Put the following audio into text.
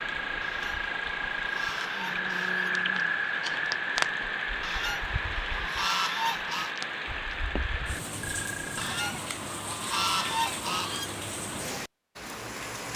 (no speech)